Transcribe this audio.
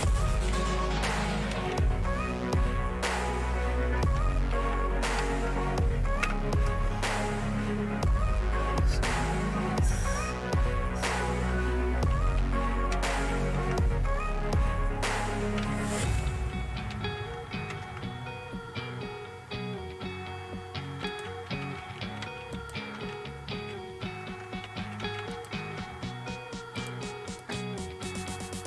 (no speech)